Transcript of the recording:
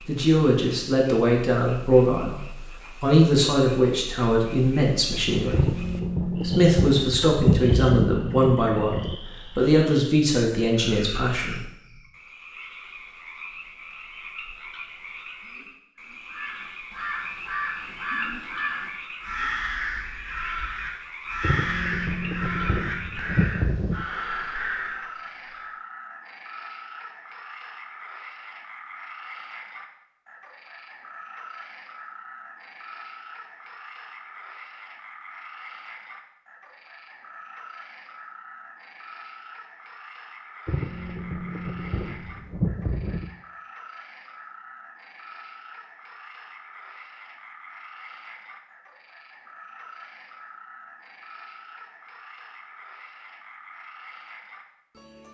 The geologist led the way down a broad aisle, on either side of which towered immense machinery. Smith was for stopping to examine them one by one, but the others vetoed the engineer's passion.